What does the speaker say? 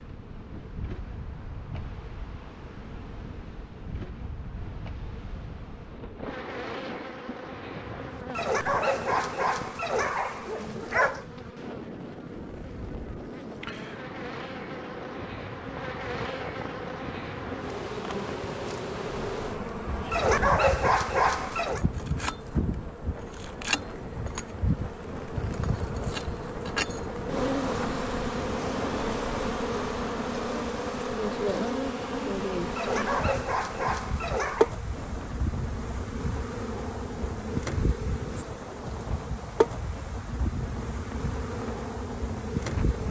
(no speech)